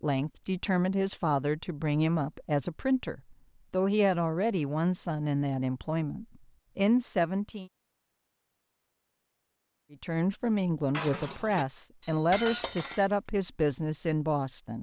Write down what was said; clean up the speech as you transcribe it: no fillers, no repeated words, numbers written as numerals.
length determined his father to bring him up as a printer, though he had already one son in that employment. In 17 returned from England with a press and letters to set up his business in Boston.